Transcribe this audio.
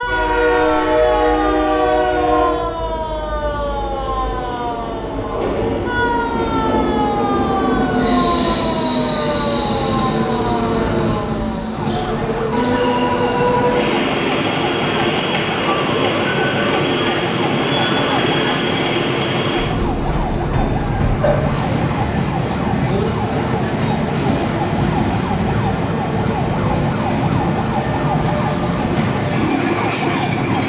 (no speech)